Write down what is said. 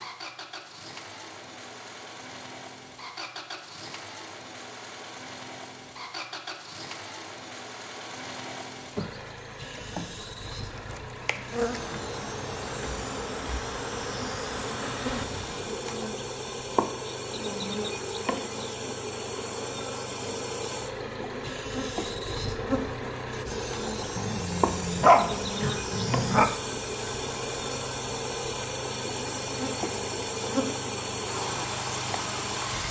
(no speech)